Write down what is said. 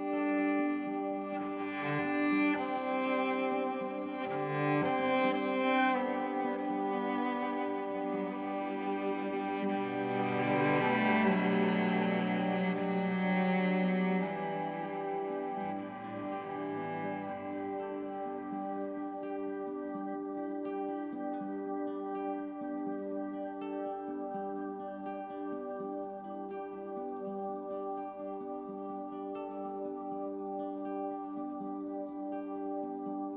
(no speech)